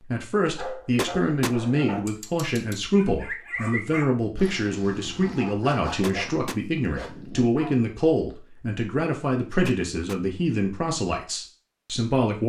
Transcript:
At first, the experiment was made with caution and scruple, and the venerable pictures were discreetly allowed to instruct the ignorant, to awaken the cold, and to gratify the prejudices of the heathen proselytes. Symbolic